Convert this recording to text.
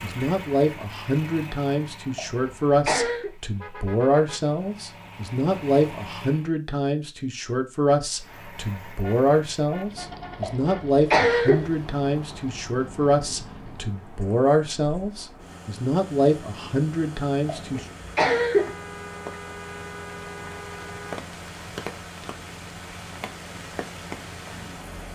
Is not life 100 times too short for us to bore ourselves? Is not life 100 times too short for us to bore ourselves? Is not life 100 times too short for us to bore ourselves? Is not life 100 times too short?